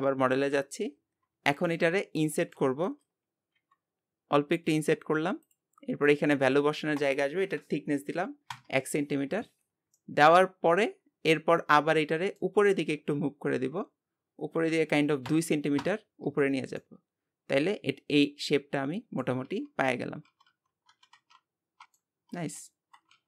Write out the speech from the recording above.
আবার মডেলে যাচ্ছি, এখন এটারে ইনসেট করব, অল্প একটু ইনসেট করলাম, এরপর এখানে ভ্যালু বসানোর জায়গা আসবে, এটার থিকনেস দিলাম 1 সেন্টিমিটার, দেওয়ার পরে এরপর আবার এটারে উপরের দিকে একটু মুভ করে দিব, উপরের দিকে কাইন্ড অফ 2 সেন্টিমিটার উপরে নিয়ে যাব, তাইলে এই শেপটা আমি মোটামুটি পেয়ে গেলাম। নাইস।